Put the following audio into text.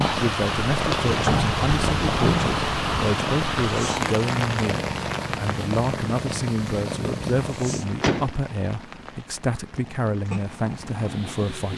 with their domestic virtues and honeysuckle porches, urge both heroes to go in near, and the lark and other singing birds are observable in the upper air, ecstatically carolling their thanks to heaven for a fight.